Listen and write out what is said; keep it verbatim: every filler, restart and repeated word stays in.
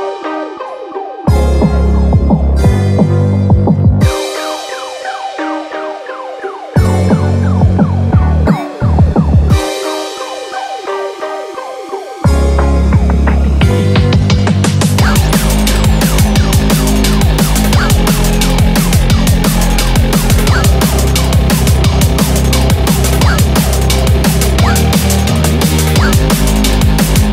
(no speech)